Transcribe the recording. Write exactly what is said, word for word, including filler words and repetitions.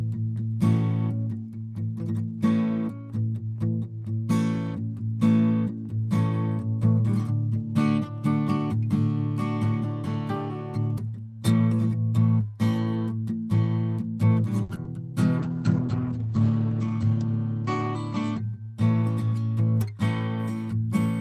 (no speech)